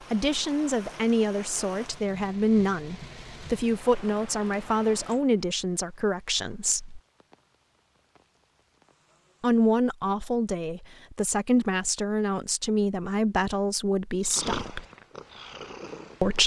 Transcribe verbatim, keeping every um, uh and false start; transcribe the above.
Additions of any other sort there have been none. The few footnotes are my father's own additions or corrections. On one awful day, the second master announced to me that my battles would be stopped.